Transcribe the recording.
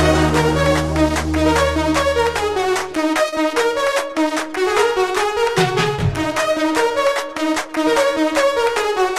(no speech)